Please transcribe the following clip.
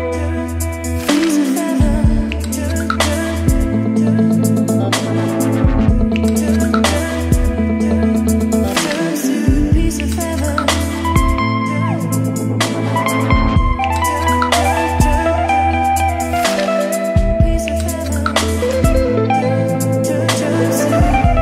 (no speech)